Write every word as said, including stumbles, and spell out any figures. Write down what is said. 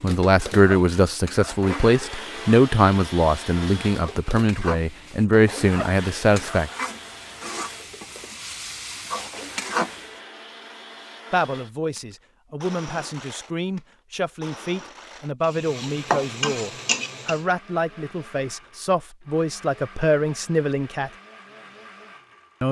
When the last girder was thus successfully placed, no time was lost in linking up the permanent way, and very soon I had the satisfaction. Babble of voices, a woman passenger's scream, shuffling feet, and above it all Miko's roar. Her rat-like little face, soft voiced like a purring, snivelling cat.